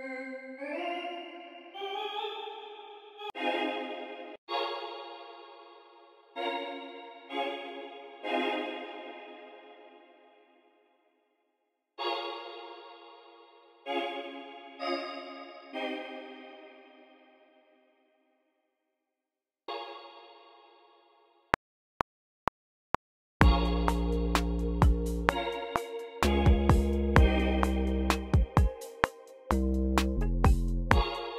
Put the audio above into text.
(no speech)